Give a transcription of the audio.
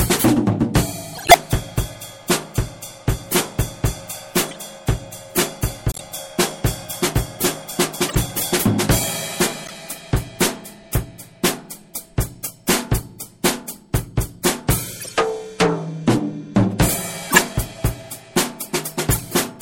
(no speech)